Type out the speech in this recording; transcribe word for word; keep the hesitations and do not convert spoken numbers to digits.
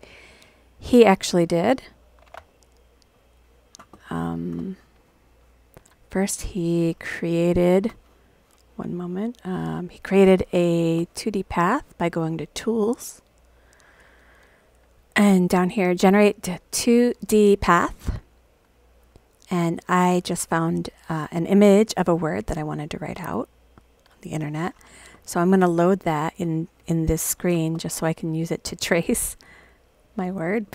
He actually did. Um, first he created, one moment, um, he created a two D path by going to Tools. And down here, Generate two D Path. And I just found uh, an image of a word that I wanted to write out on the internet. So I'm going to load that in, in this screen just so I can use it to trace my word.